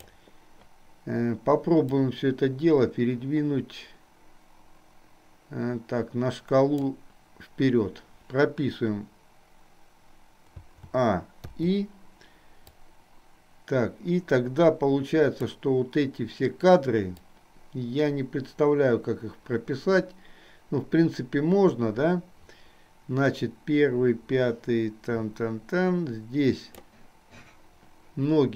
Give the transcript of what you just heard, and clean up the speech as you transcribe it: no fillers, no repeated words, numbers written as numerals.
Попробуем все это дело передвинуть так, на шкалу вперед. Прописываем А, И. Так, и тогда получается, что вот эти все кадры, я не представляю, как их прописать. Ну, в принципе, можно, да? Значит, 1, 5, там, здесь ноги.